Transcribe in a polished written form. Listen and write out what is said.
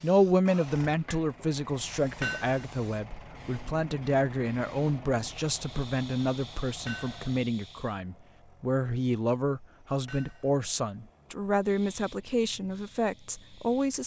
No woman of the mental or physical strength of Agatha Webb would plant a dagger in her own breast just to prevent another person from committing a crime, were he lover, husband, or son. Or rather a misapplication of effects, always a